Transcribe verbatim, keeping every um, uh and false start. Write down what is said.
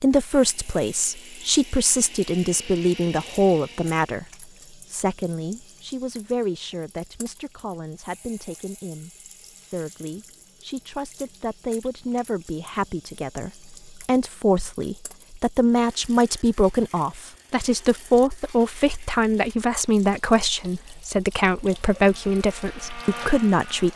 In the first place, she'd persisted in disbelieving the whole of the matter. Secondly, she was very sure that Mister Collins had been taken in. Thirdly, she trusted that they would never be happy together. And fourthly, that the match might be broken off. "That is the fourth or fifth time that you've asked me that question," said the Count with provoking indifference. "You could not treat